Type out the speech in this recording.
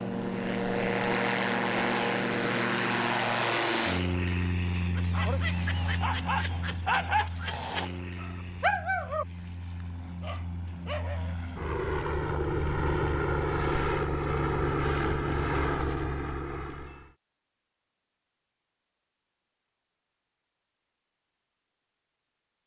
(no speech)